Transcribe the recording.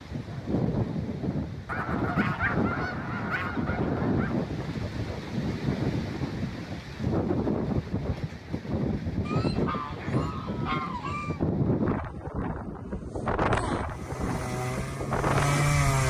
(no speech)